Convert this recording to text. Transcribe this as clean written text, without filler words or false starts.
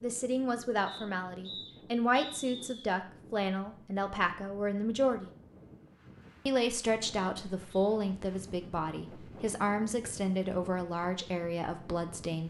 The sitting was without formality, and white suits of duck, flannel, and alpaca were in the majority. He lay stretched out to the full length of his big body, his arms extended over a large area of blood-stained